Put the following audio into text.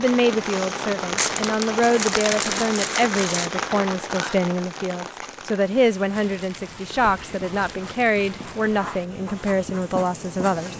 been made with the old servant, and on the road the bailiff had learned that everywhere the corn was still standing in the fields, so that his 160 shocks that had not been carried were nothing in comparison with the losses of others.